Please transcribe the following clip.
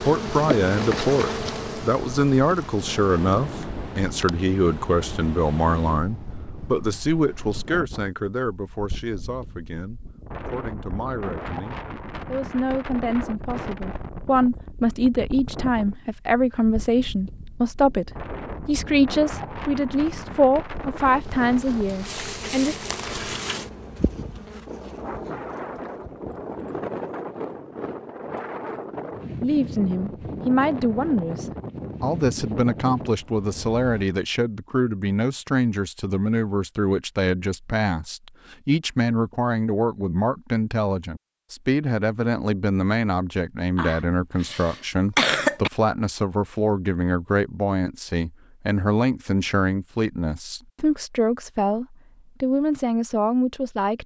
"Port Praya into port. That was in the articles, sure enough," answered he who had questioned Bill Marline. "But the Sea Witch will scarce anchor there before she is off again, according to my reckoning." There was no condensing possible. One must either each time have every conversation, or stop it. These creatures breed at least 4 or 5 times a year, and believed in him, he might do wonders. All this had been accomplished with a celerity that showed the crew to be no strangers to the maneuvers through which they had just passed, each man requiring to work with marked intelligence. Speed had evidently been the main object aimed at in her construction, the flatness of her floor giving her great buoyancy, and her length ensuring fleetness. Rhythmic strokes fell. The women sang a song which was like